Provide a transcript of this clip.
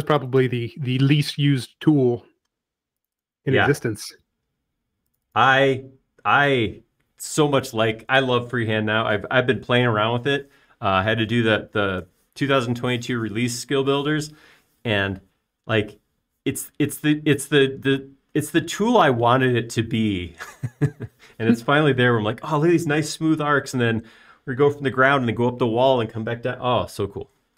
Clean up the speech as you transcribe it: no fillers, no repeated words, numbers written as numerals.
probably the least used tool in existence. I so much I love freehand now. I've been playing around with it. I had to do the 2022 release skill builders, and like it's the tool I wanted it to be. And it's finally there where I'm like, oh, look at these nice smooth arcs, and then we go from the ground and then go up the wall and come back down. Oh, so cool.